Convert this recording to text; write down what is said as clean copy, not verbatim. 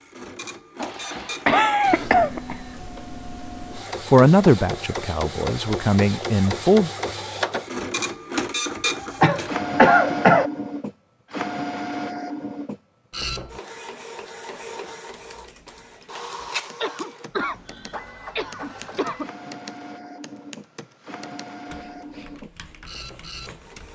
For another batch of cowboys were coming in full.